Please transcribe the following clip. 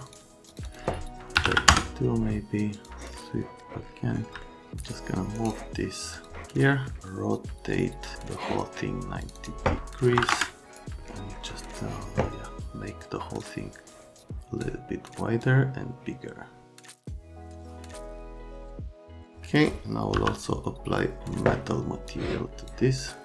32 maybe. So again, just gonna move this here, rotate the whole thing 90 degrees, and just make the whole thing a little bit wider and bigger. Okay, now we'll also apply metal material to this.